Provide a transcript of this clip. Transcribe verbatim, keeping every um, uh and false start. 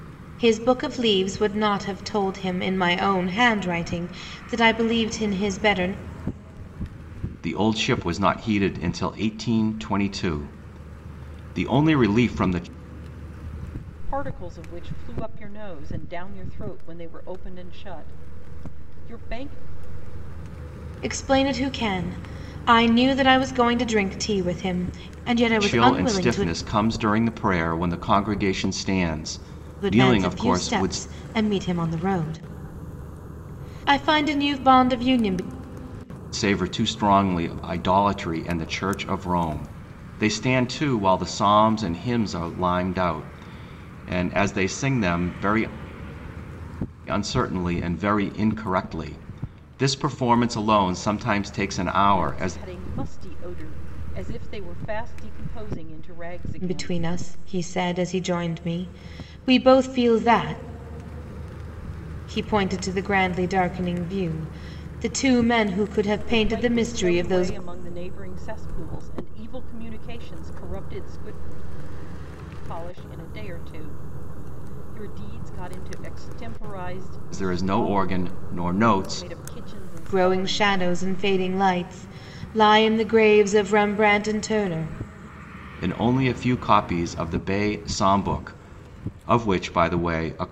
His book of leaves would not have told him in my own handwriting that I believed in his better. The old ship was not heated until eighteen twenty-two. The only relief from the particles of which flew up your nose and down your throat when they were opened and shut. Your bank... Explain it who can. I knew that I was going to drink tea with him, and yet I was Chill unwilling to... Chill and stiffness comes during the prayer when the congregation stands. Kneeling, of course, would... and meet him on the road. I find a new bond of union... savor too strongly of idolatry and the Church of Rome. They stand too while the psalms and hymns are limed out, and as they sing them very uncertainly and very incorrectly. This performance alone sometimes takes an hour, as had a musty odor, as if they were fast decomposing into rags again. Between us, he said as he joined me, we both feel that. He pointed to the grandly darkening view, the two men who could have painted the mystery of those among the neighboring cesspools, and evil communications corrupted squid polish in a day or two. Your deeds got into extemporized... There is no organ, nor notes. Growing shadows and fading lights lie in the graves of Rembrandt and Turner. And only a few copies of the Bay Psalm Book, of which, by the way, a